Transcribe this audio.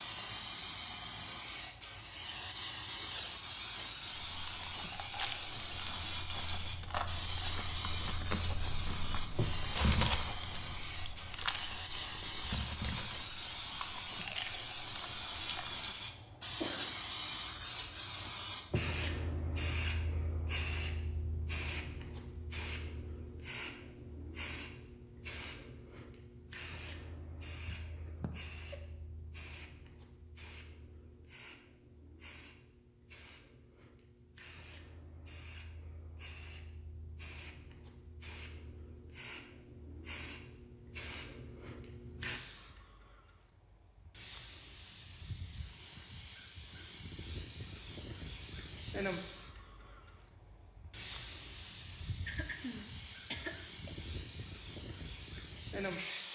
Minum. Minum.